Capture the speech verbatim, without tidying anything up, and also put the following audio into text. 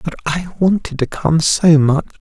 But I wanted to come so much.